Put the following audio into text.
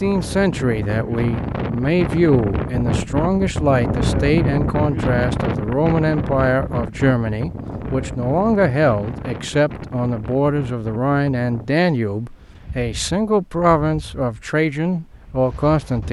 16th century that we may view in the strongest light the state and contrast of the Roman Empire of Germany, which no longer held, except on the borders of the Rhine and Danube, a single province of Trajan or Constantine.